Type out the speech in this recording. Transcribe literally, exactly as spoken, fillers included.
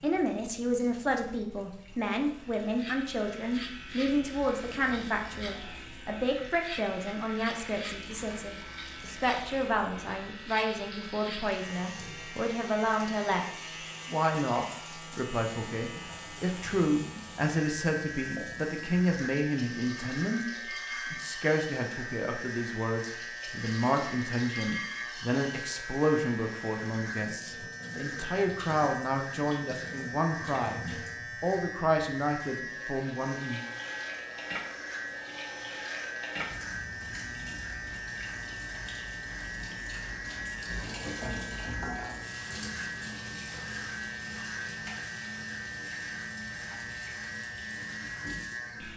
In a minute he was in a flood of people, men, women, and children, moving towards the cannon factory, a big brick building on the outskirts of the city. The spectre of Valentine, rising before the poisoner, would have alarmed her less. "Why not?" replied Fouquet. "If true, as it is said to be, that the king has made him his intendant?" Scarcely had Fouquet uttered these words, with a marked intention, than an explosion broke forth among the guests. The entire crowd now joined as in one cry. All the cries united formed one each.